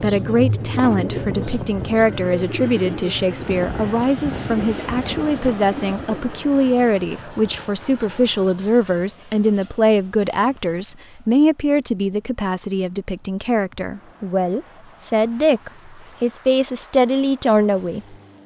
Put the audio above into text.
that a great talent for depicting character is attributed to Shakespeare arises from his actually possessing a peculiarity which for superficial observers, and in the play of good actors, may appear to be the capacity of depicting character. "Well," said Dick. His face steadily turned away.